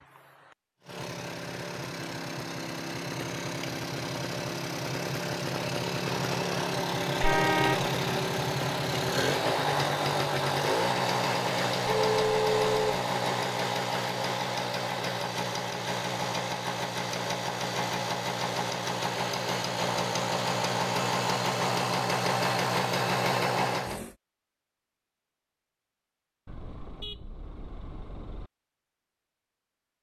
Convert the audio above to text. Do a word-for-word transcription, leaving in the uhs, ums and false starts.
(no speech)